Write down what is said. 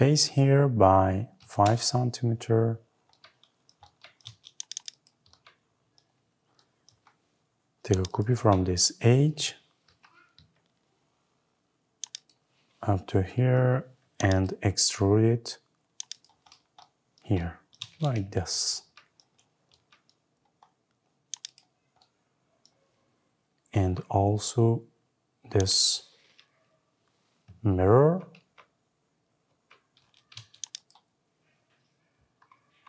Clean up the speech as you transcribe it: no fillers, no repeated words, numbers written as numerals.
space here by 5 centimeters. Take a copy from this edge up to here and extrude it here, like this. And also this mirror.